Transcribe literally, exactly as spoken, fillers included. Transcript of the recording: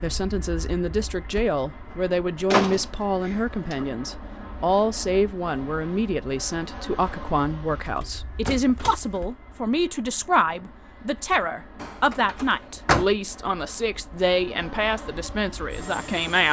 their sentences in the district jail, where they would join Miss Paul and her companions. All save one were immediately sent to Occoquan workhouse. It is impossible for me to describe the terror of that night. At least on the sixth day and past the dispensaries I came out,